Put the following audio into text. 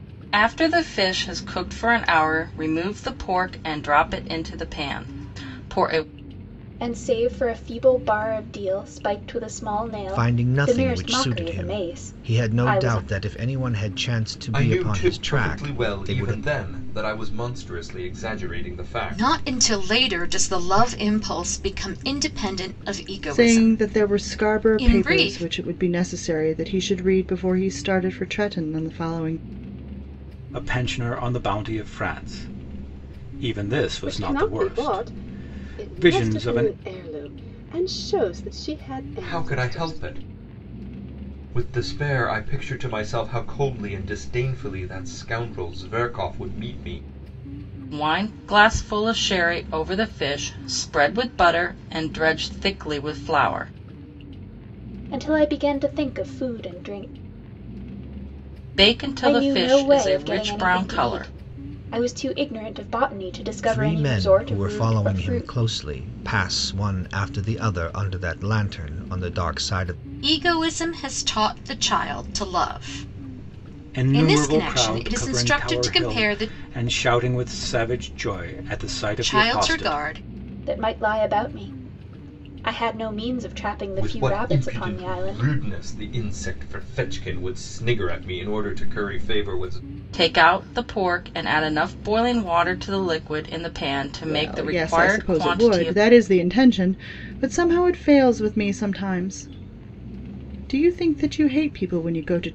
After the fish has cooked for an hour, remove the pork and drop it into the pan. And save for a feeble bar of deal spiked with a small nail. Finding nothing which suited him, he had no doubt that if anyone had chanced to be upon his track, they would have then that I was monstrously exaggerating the fact. Not until later does the love impulse become independent of egoism. Saying that there were Scarborough papers which it would be necessary that he should read before he started for Tretton on the following. A pensioner on the bounty of France. Even this was not the worst. Visions of an heirloom, and shows that she had ancestors. How could I help it? With despair, I pictured to myself how coldly and disdainfully that scoundrel Zverkov would meet me. Wine glass full of sherry over the fish, spread with butter, and dredged thickly with flour. Until I began to think of food and drink. Bake until the fish is a rich brown color. I was too ignorant of botany to discover any resort of root or fruit. 3 men who were following him closely pass one after the other under that lantern on the dark side of... Egoism has taught the child to love. In this connection, it is instructed to compare the... and shouting with savage joy at the sight of child's regard that might lie about me. I had no means of trapping the few rabbits upon the island. With what rudeness the insect Ferfetchkin would snigger at me in order to curry favor with... Take out the pork and add enough boiling water to the liquid in the pan to make the required quantity. Yes, I suppose it would. That is the intention, but somehow it fails with me sometimes. Do you think that you hate people when you go to